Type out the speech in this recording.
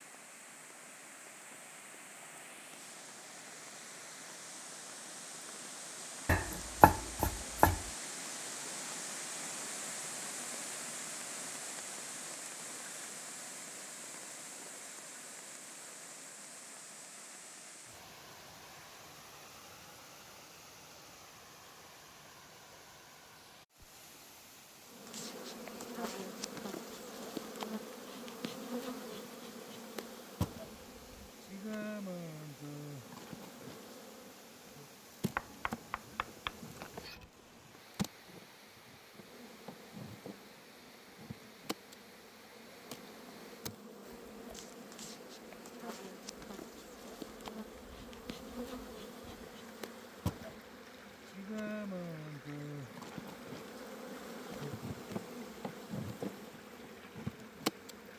(no speech)